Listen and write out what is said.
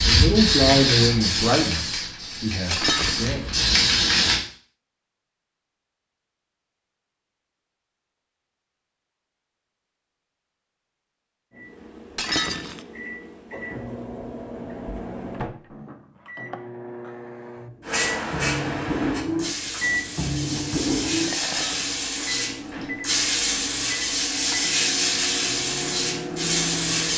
The little dry moon was brightening. She had to stay.